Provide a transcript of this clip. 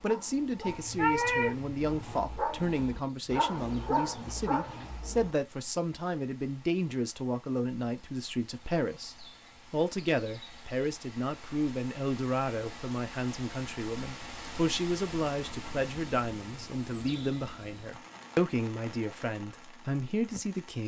But it seemed to take a serious turn when the young fop, turning the conversation on the police of the city, said that for some time it had been dangerous to walk alone at night through the streets of Paris. Altogether, Paris did not prove an Eldorado for my handsome countrywoman, for she was obliged to pledge her diamonds and to leave them behind her. Joking, my dear friend. I'm here to see the king